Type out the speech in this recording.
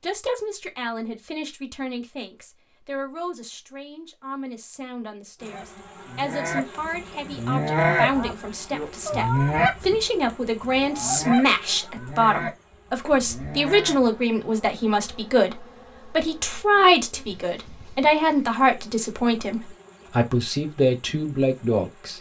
Just as Mr. Allen had finished returning thanks, there arose a strange, ominous sound on the stairs, as of some hard, heavy object bounding from step to step, finishing up with a grand smash at the bottom. Of course, the original agreement was that he must be good, but he tried to be good, and I hadn't the heart to disappoint him. I perceived there 2 black dogs,